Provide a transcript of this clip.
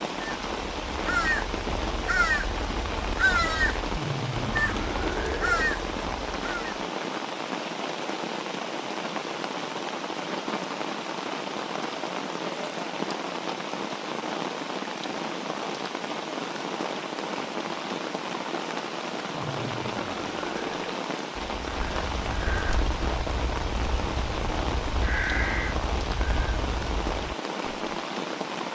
(no speech)